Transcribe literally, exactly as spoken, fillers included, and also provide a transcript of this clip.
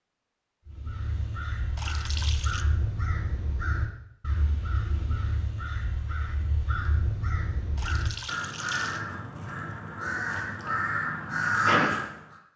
(no speech)